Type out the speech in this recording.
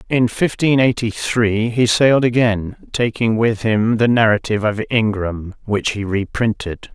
In 1583 he sailed again, taking with him the narrative of Ingram, which he reprinted.